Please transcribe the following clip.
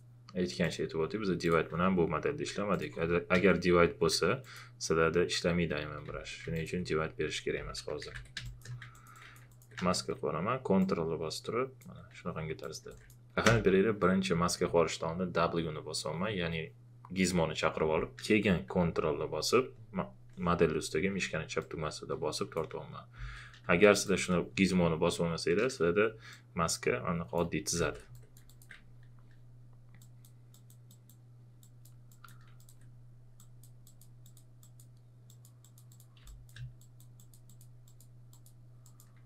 aytgan şey aytib o'tdik. Biz divide bilan bu modelda ishlamadik. Agar divide bo'lsa, sizlarda ishlamaydi aynan brush. Shuning uchun divide berish kerak emas hozir. Maska qo'raman, Ctrl bosib turib, mana shunaqangi tarzda. Ahamiyat beraylik, birinchi maska qorishdan oldin W ni bosaman, ya'ni gizmoni chaqirib olib, keyin Ctrl ni bosib, model ustiga mishkani chap tugmasida bosib tortyapman. Agar sizlar shuni gizmoni bosib olmasanglar, sizlarda maska aniq oddiy chizadi.